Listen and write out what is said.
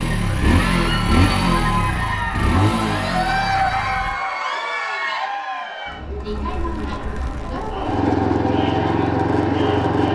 (no speech)